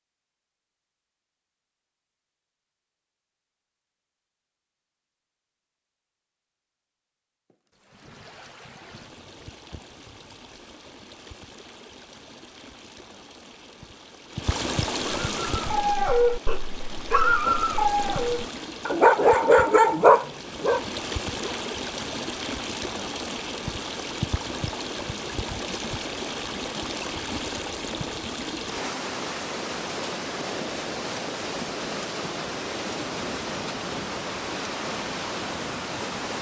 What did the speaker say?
(no speech)